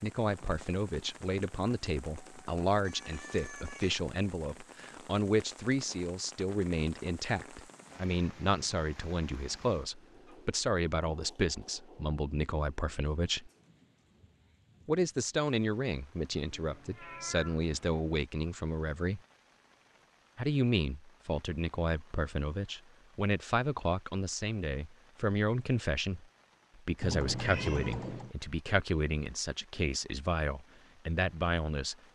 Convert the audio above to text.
Nikolai Parfenovich laid upon the table a large and thick official envelope, on which 3 seals still remained intact. "I mean, not sorry to lend you his clothes, but sorry about all this business," mumbled Nikolai Parfenovich. "What is the stone in your ring?" Mitya interrupted, suddenly as though awakening from a reverie. "How do you mean?" faltered Nikolai Parfenovich. "When at 5 o'clock on the same day, from your own confession—" "Because I was calculating, and to be calculating in such a case is vile, and that vileness